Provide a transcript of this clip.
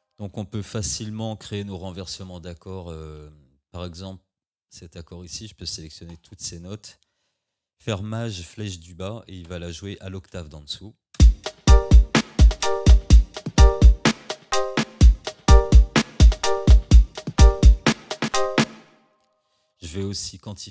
Donc on peut facilement créer nos renversements d'accords. Par exemple, cet accord ici, je peux sélectionner toutes ces notes, faire maj flèche du bas et il va la jouer à l'octave d'en dessous. Je vais aussi quantifier